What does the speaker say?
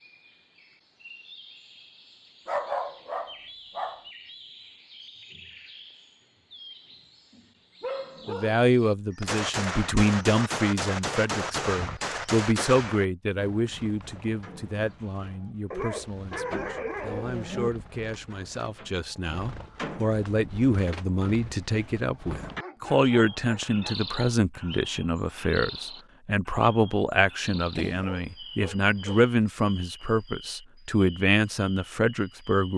The value of the position between Dumfries and Fredericksburg will be so great that I wish you to give to that line your personal inspection. Well, I'm short of cash myself just now, or I'd let you have the money to take it up with. Call your attention to the present condition of affairs and probable action of the enemy, if not driven from his purpose, to advance on the Fredericksburg